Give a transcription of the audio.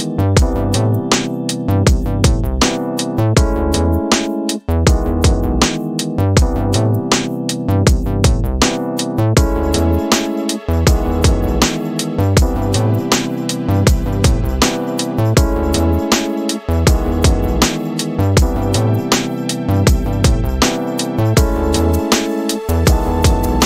(no speech)